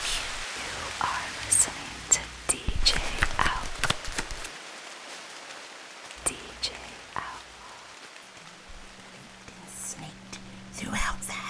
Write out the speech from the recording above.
You are listening to DJ Outlaw. DJ Outlaw. Snaked throughout the